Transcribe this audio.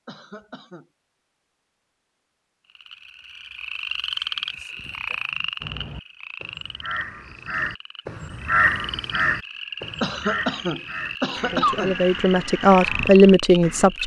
To elevate dramatic art by limiting its subject.